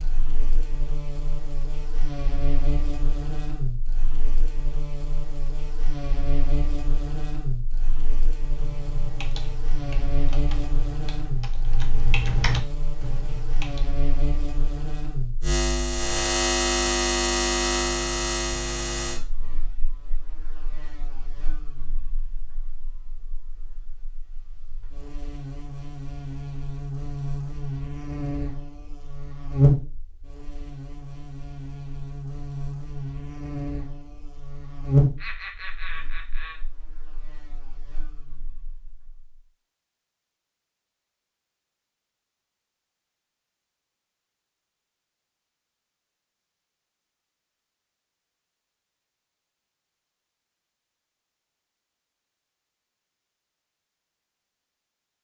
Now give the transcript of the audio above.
(no speech)